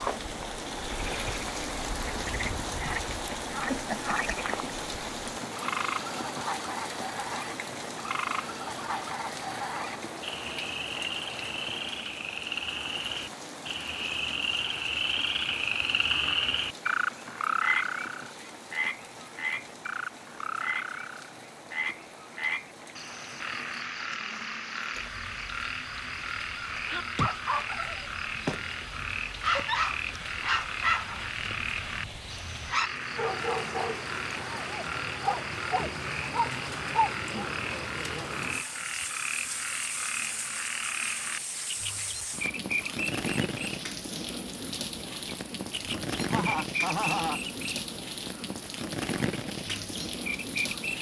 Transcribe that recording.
(no speech)